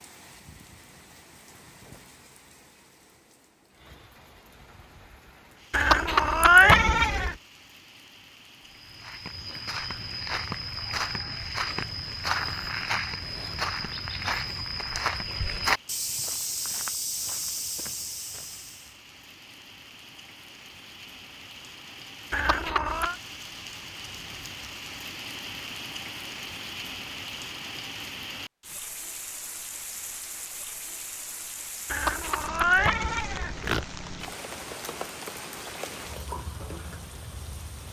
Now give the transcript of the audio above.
(no speech)